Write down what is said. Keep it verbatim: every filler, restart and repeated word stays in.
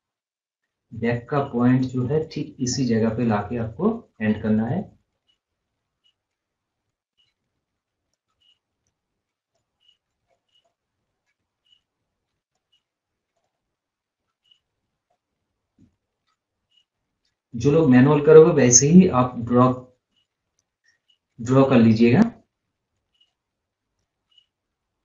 Back का point जो है ठीक इसी जगह पे लाके आपको एंड करना है। जो लोग मैनुअल करोगे वैसे ही आप ड्रॉ ड्रॉ कर लीजिएगा।